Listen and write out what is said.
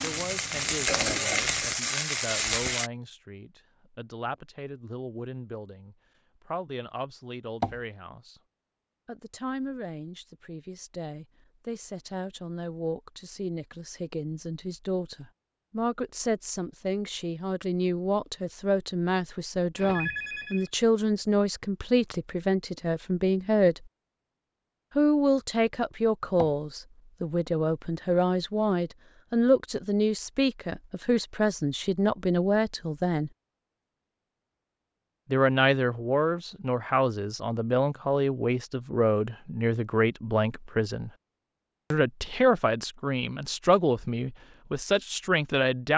There was and is anyway, at the end of that low-lying street, a dilapidated little wooden building, probably an obsolete old ferry house. At the time arranged the previous day, they set out on their walk to see Nicholas Higgins and his daughter. Margaret said something, she hardly knew what, her throat and mouth were so dry, and the children's noise completely prevented her from being heard. "Who will take up your cause?" The widow opened her eyes wide and looked at the new speaker, of whose presence she had not been aware till then. There are neither wharves nor houses on the melancholy waste of road near the great blank prison. I uttered a terrified scream, and struggled with me with such strength that I doubt